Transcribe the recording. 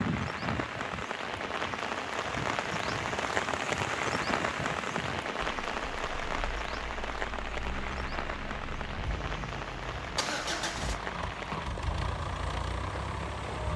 (no speech)